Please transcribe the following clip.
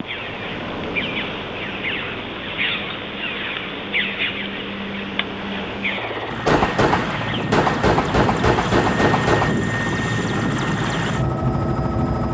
(no speech)